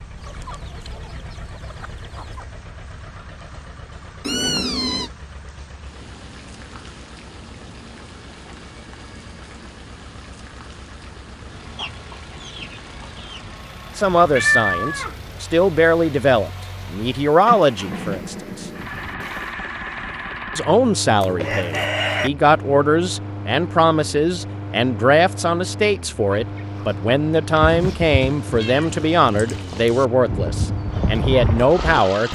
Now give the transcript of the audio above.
Some other science, still barely developed. Meteorology, for instance. His own salary paid. He got orders and promises and drafts on estates for it, but when the time came for them to be honored, they were worthless, and he had no power